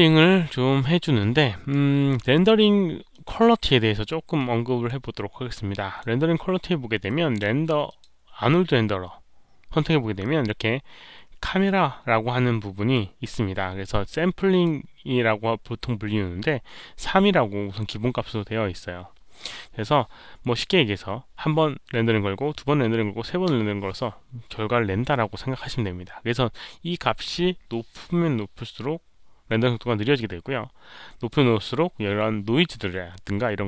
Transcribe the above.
렌더링을 좀 해주는데 렌더링 퀄리티에 대해서 조금 언급을 해보도록 하겠습니다. 렌더링 퀄리티에 보게 되면 아놀드 렌더러 선택해 보게 되면 이렇게 카메라라고 하는 부분이 있습니다. 그래서 샘플링이라고 보통 불리우는데 3이라고 우선 기본값으로 되어 있어요. 그래서 뭐 쉽게 얘기해서 한 번 렌더링 걸고, 두 번 렌더링 걸고, 세 번 렌더링 걸어서 결과를 낸다라고 생각하시면 됩니다. 그래서 이 값이 높으면 높을수록 렌더링 속도가 느려지게 되고요. 높으면 높을수록 이런 노이즈들이라든가 이런